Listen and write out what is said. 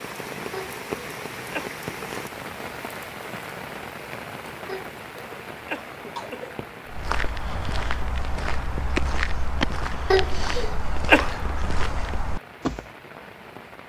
(no speech)